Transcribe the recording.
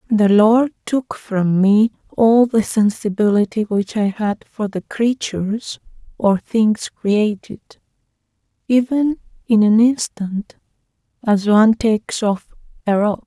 The Lord took from me all the sensibility which I had for the creatures or things created. Even in an instant, as one takes off a robe,